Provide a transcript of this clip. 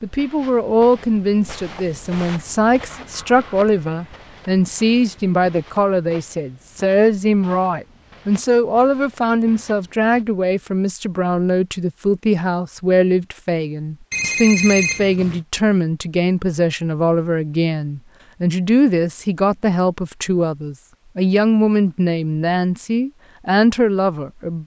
The people were all convinced of this, and when Sikes struck Oliver and seized him by the collar, they said, "Serves him right." And so Oliver found himself dragged away from Mr. Brownlow to the filthy house where lived Fagin. These things made Fagin determined to gain possession of Oliver again, and to do this he got the help of two others, a young woman named Nancy and her lover, a